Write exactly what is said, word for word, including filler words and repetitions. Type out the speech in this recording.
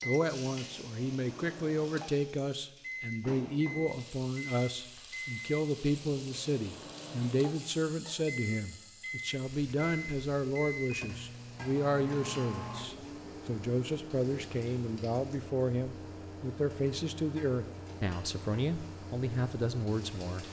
go at once, or he may quickly overtake us and bring evil upon us and kill the people of the city. And David's servant said to him, It shall be done as our Lord wishes. We are your servants. So Joseph's brothers came and bowed before him with their faces to the earth. Now, Sophronia, only half a dozen words more,